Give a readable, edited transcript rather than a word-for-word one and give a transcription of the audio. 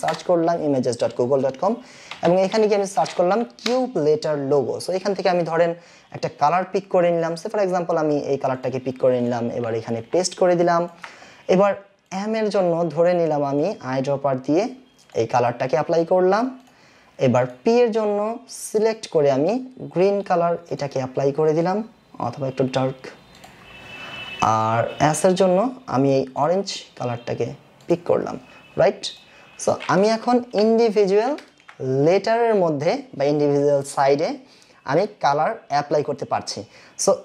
Search করলাম images.google.com এবং এখানে গিয়ে আমি সার্চ করলাম কিউব লেটার লোগো। সো এখান থেকে আমি ধরেন একটা কালার পিক করে নিলাম, সে ফর এক্সাম্পল আমি এই কালারটাকে পিক করে নিলাম, এবার এখানে পেস্ট করে দিলাম। এবার এম এর জন্য ধরে নিলাম আমি আইড্রপার দিয়ে এই কালারটাকে অ্যাপ্লাই করলাম। এবার পি এর জন্য সিলেক্ট করে আমি গ্রিন কালার এটাকে অ্যাপ্লাই করে দিলাম অথবা একটু ডার্ক। আর এস এর জন্য আমি এই অরেঞ্জ কালারটাকে পিক করলাম, রাইট? সো আমি এখন ইন্ডিভিজুয়াল লেটারের মধ্যে বা ইন্ডিভিজুয়াল সাইডে আমি কালার অ্যাপ্লাই করতে পারছি। সো